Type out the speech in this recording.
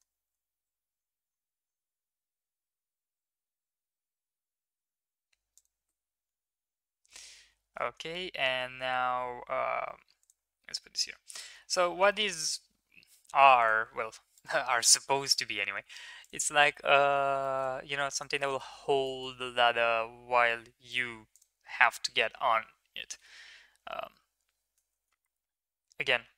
Okay, and now let's put this here. So what is R? Well, are supposed to be anyway. It's like you know, something that will hold the ladder while you have to get on it. Again,